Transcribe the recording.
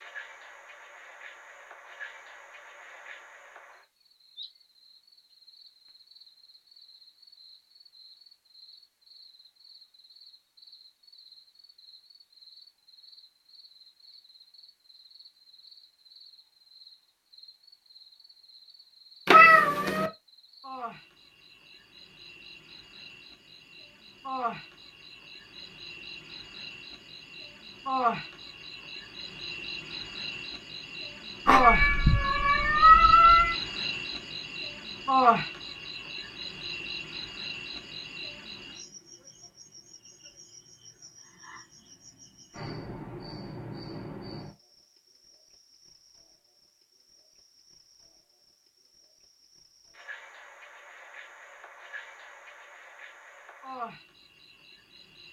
(no speech)